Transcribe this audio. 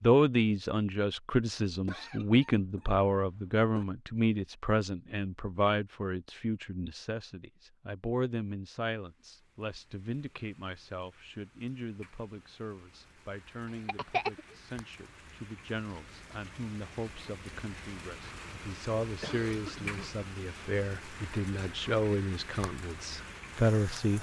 Though these unjust criticisms weakened the power of the government to meet its present and provide for its future necessities, I bore them in silence, lest to vindicate myself should injure the public service by turning the public censure to the generals on whom the hopes of the country rested. He saw the seriousness of the affair. It did not show in his countenance. Confederacy